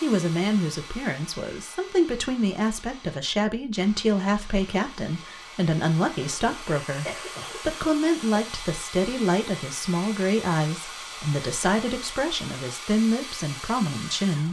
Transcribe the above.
He was a man whose appearance was something between the aspect of a shabby, genteel half-pay captain and an unlucky stockbroker. But Clement liked the steady light of his small gray eyes and the decided expression of his thin lips and prominent chin.